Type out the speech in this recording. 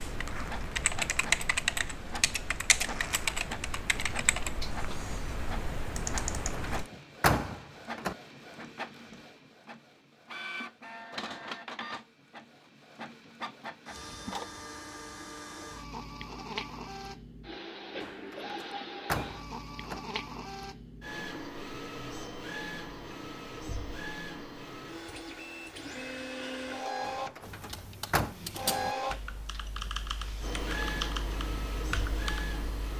(no speech)